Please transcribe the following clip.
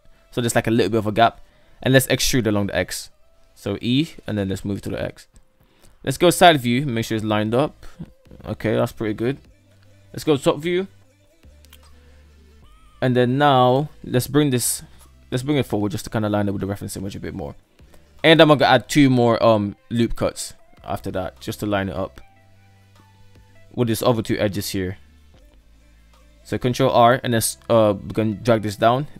So there's like a little bit of a gap. And let's extrude along the X. So E, and then let's move to the X. Let's go side view, make sure it's lined up. Okay, that's pretty good. Let's go top view. And then now, let's bring it forward just to kind of line up with the reference image a bit more. And I'm gonna add 2 more loop cuts after that, just to line it up with these other 2 edges here. So Control R, and then we're gonna drag this down